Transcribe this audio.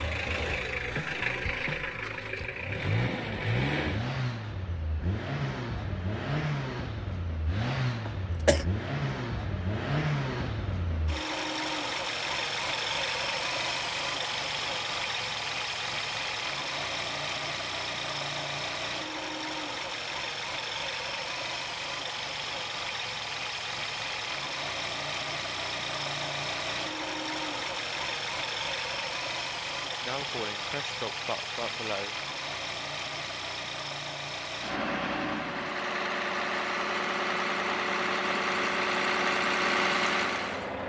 Now calling, press stop but below.